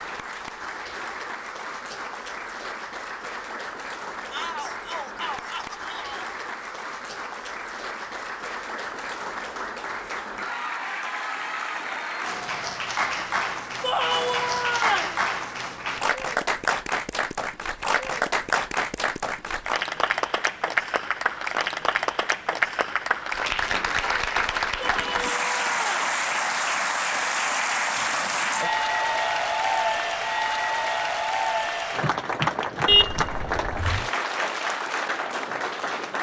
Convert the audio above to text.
(no speech)